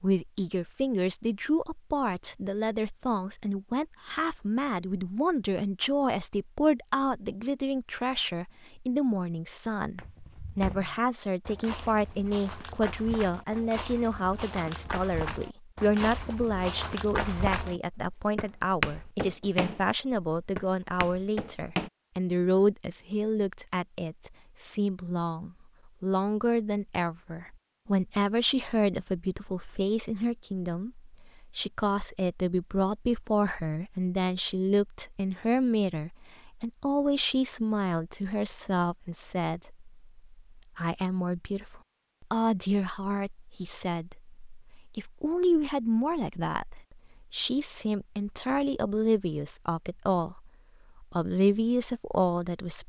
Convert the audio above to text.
With eager fingers they drew apart the leather thongs and went half mad with wonder and joy as they poured out the glittering treasure in the morning sun. Never hazard taking part in a quadrille unless you know how to dance tolerably. You are not obliged to go exactly at the appointed hour. It is even fashionable to go an hour later. And the road, as he looked at it, seemed long, longer than ever. Whenever she heard of a beautiful face in her kingdom, she caused it to be brought before her, and then she looked in her mirror, and always she smiled to herself and said, "I am more beautiful." "Ah, dear heart," he said, "if only we had more like that." She seemed entirely oblivious of it all, oblivious of all that was